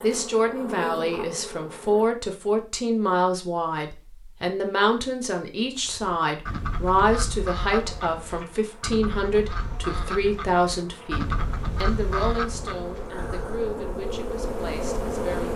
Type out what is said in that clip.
This Jordan Valley is from 4 to 14 miles wide, and the mountains on each side rise to the height of from 1,500 to 3,000 feet. And the Rolling Stone and the groove in which it was placed is very